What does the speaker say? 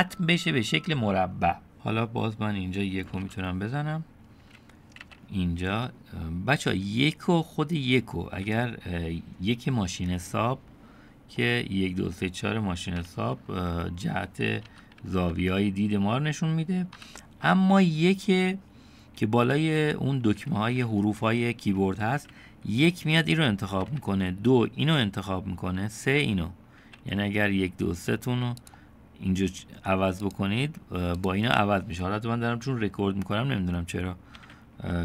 بشه به شکل مربع. حالا باز من اینجا 1 رو میتونم بزنم اینجا. بچه 1 و خود 1 اگر یک ماشین حساب که 1 2 3 4 ماشین حساب جهت زاویه‌های دید ما رو نشون میده، اما 1 که بالای اون دکمه های حروف های کیبورد هست 1 میاد این رو انتخاب میکنه، 2 اینو انتخاب میکنه، 3 اینو. یعنی اگر 1 2 3 تون رو اینجا عوض بکنید با اینا عوض میشه. حالا من دارم چون رکورد میکنم نمیدونم چرا